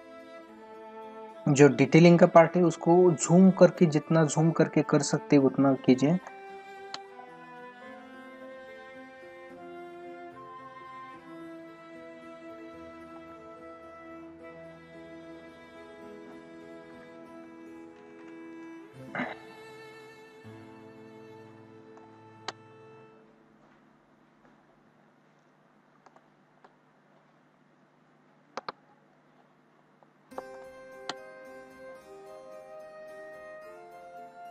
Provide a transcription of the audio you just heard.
जो डिटेलिंग का पार्ट है उसको जूम करके, जितना जूम करके कर सकते उतना कीजिए।